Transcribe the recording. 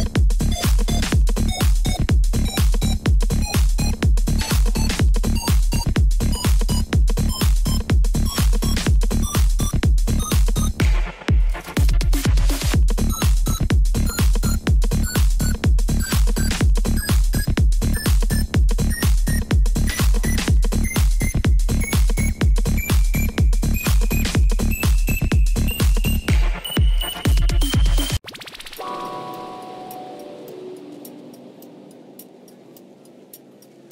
(no speech)